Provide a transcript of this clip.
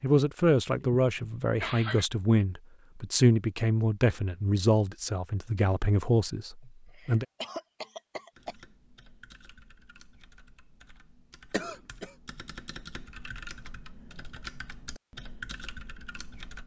It was at first like the rush of a very high gust of wind, but soon it became more definite and resolved itself into the galloping of horses. And